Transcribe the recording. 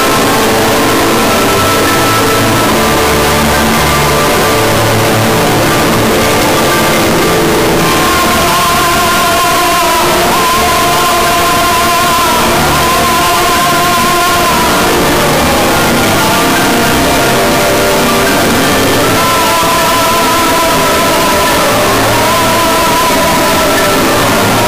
(no speech)